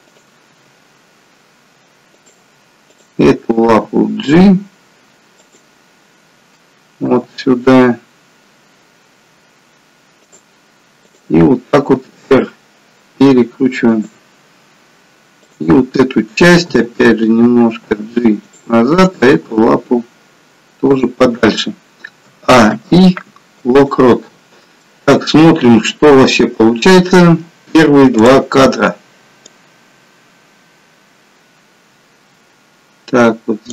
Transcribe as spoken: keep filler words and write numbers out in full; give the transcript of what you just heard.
Это лапу G. Вот сюда. И вот так вот R перекручиваем. И вот эту часть, опять же, немножко G назад, а эту лапу тоже подальше. А, и локрот. Так, смотрим, что вообще получается. Первые два кадра. Так, вот